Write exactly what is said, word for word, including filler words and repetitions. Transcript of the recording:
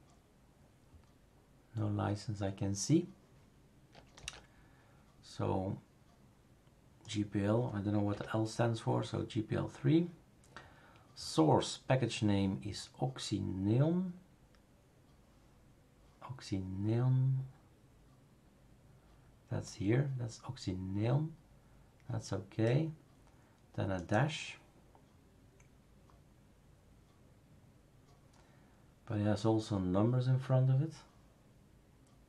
No license I can see. So G P L, I don't know what the L stands for, so G P L three. Source package name is Oxyneon. Oxyneon. That's here, that's Oxyneon. That's okay. Then a dash. But it has also numbers in front of it.